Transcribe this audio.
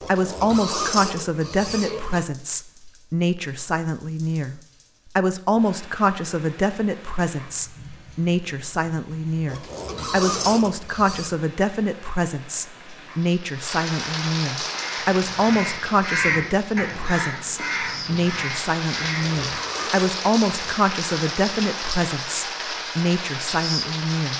I was almost conscious of a definite presence, nature silently near. I was almost conscious of a definite presence, nature silently near. I was almost conscious of a definite presence, nature silently near. I was almost conscious of a definite presence, nature silently near. I was almost conscious of a definite presence, nature silently near.